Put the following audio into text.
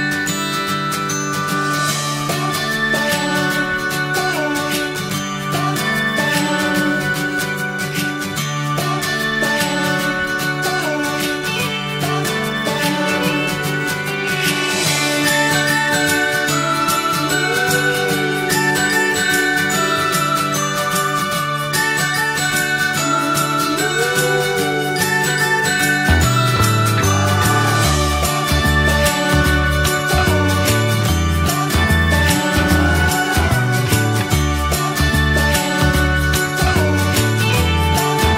(no speech)